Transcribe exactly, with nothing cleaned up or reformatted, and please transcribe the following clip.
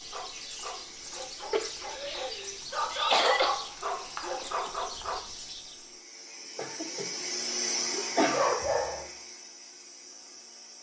(no speech)